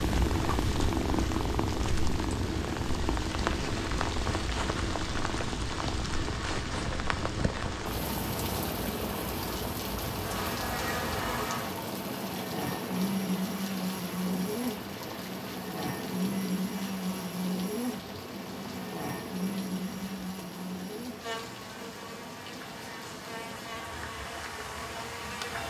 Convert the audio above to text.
(no speech)